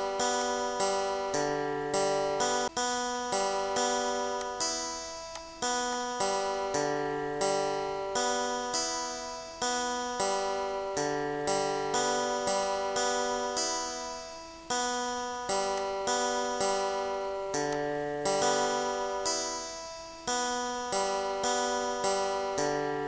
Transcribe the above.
(no speech)